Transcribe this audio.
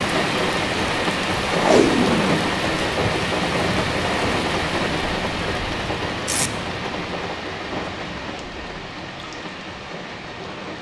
(no speech)